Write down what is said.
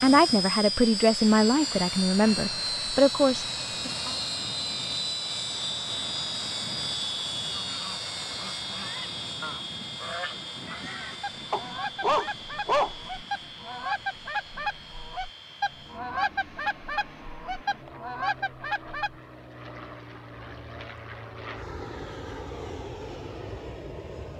And I've never had a pretty dress in my life that I can remember. But of course...